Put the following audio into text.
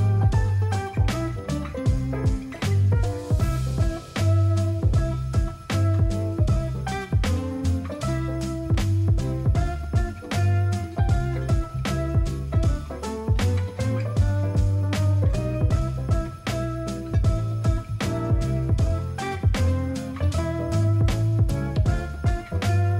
(no speech)